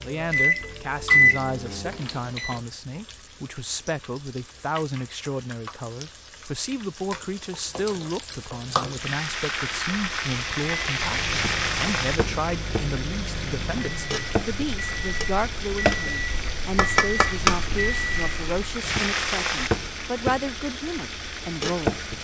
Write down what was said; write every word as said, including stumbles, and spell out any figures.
Leander, casting his eyes a second time upon the snake, which was speckled with a thousand extraordinary colours, perceived the poor creature still looked upon him with an aspect that seemed to implore compassion, and never tried in the least to defend itself. The beast was dark blue in colour, and his face was not fierce nor ferocious in expression, but rather good-humoured and drôle.